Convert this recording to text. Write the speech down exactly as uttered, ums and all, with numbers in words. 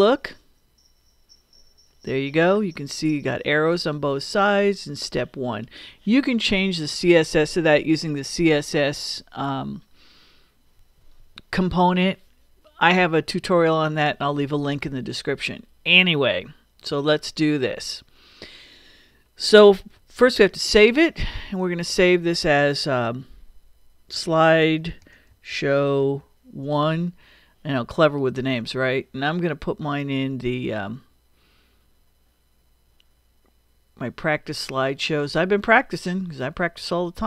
look. There you go. You can see you got arrows on both sides in step one. You can change the C S S of that using the C S S um, component. I have a tutorial on that, and I'll leave a link in the description. Anyway, so let's do this. So first we have to save it, and we're going to save this as um, slideshow one. I know, clever with the names, right? And I'm going to put mine in the um, my practice slideshows. I've been practicing because I practice all the time.